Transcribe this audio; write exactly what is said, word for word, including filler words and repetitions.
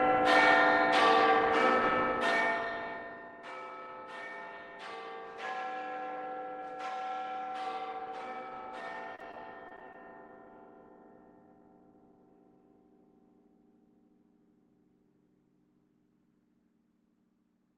(no speech)